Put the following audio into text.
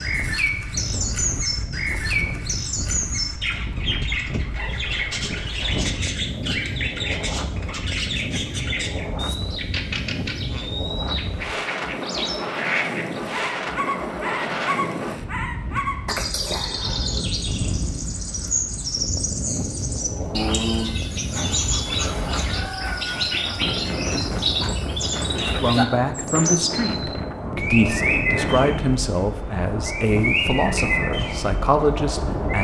Back from the street, Cadice described himself as a philosopher, psychologist,